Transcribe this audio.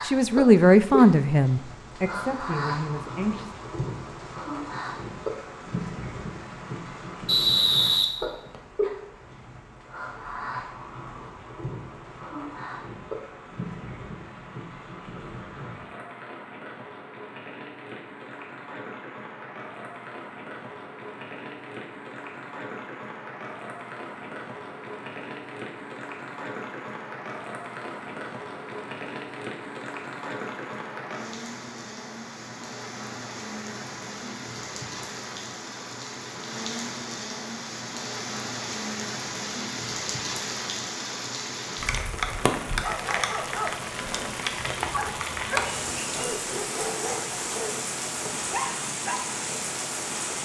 She was really very fond of him, excepting when he was anxious.